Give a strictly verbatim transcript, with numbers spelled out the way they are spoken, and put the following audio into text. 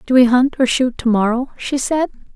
"Do we hunt or shoot tomorrow?" she said.